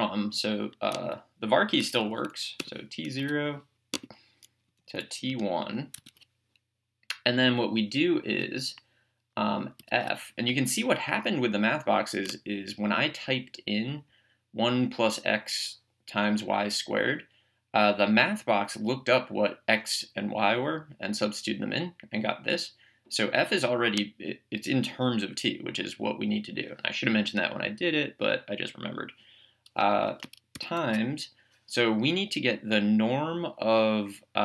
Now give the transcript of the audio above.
So the var key still works. So T0 to T1. And then what we do is F, and you can see what happened with the math boxes is when I typed in 1 plus x times y squared, the math box looked up what x and y were and substituted them in and got this. So F is already, it's in terms of t, which is what we need to do. I should have mentioned that when I did it, but I just remembered. Times, so we need to get the norm of